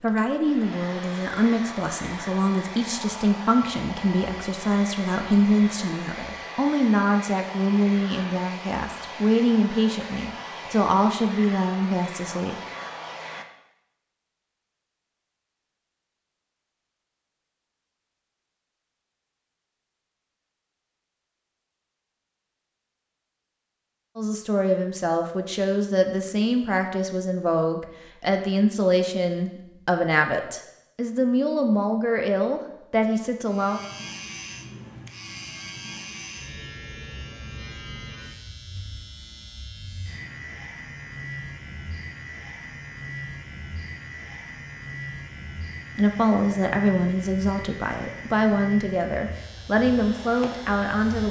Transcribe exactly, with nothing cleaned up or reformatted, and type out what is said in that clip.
Variety in the world is an unmixed blessing, so long as each distinct function can be exercised without hindrance to the other. Only Nod sat gloomily and downcast, waiting impatiently till all should be lying fast asleep. Tells a story of himself, which shows that the same practice was in vogue at the installation of an abbot. Is the mule of Mulgar ill, that he sits alone? And it follows that everyone is exalted by it, by one together, letting them float out onto the